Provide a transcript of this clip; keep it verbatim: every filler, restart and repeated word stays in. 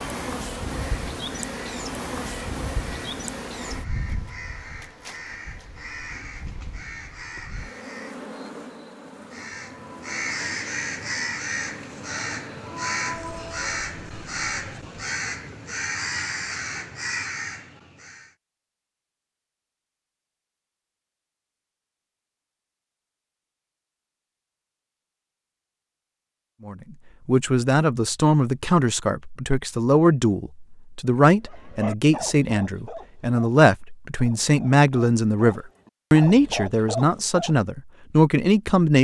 Morning, which was that of the storm of the counterscarp betwixt the lower Dool, to the right, and the gate Saint Andrew, and on the left, between Saint Magdalen's and the river. For in nature there is not such another, nor can any combination